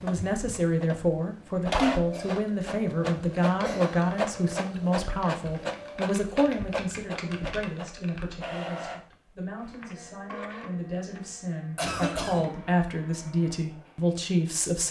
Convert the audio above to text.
It was necessary, therefore, for the people to win the favor of the god or goddess who seemed most powerful and was accordingly considered to be the greatest in a particular district. The mountains of Sinai and the desert of Sin are called after this deity. Chiefs of